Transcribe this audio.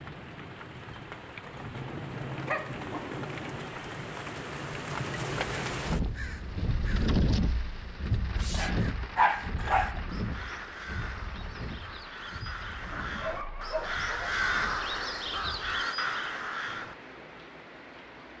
(no speech)